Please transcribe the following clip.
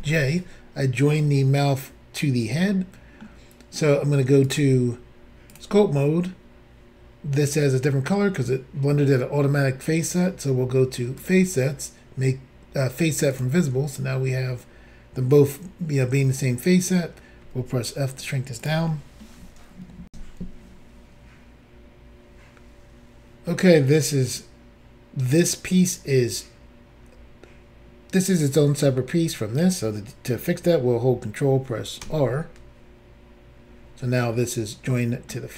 J, I join the mouth to the head. So I'm going to go to sculpt mode. This has a different color because Blender did an automatic face set. So we'll go to face sets, make face set from visible. So now we have them both being the same face set. We'll press F to shrink this down. Okay, this is its own separate piece from this. So to fix that, we'll hold Control, press R. So now this is joined to the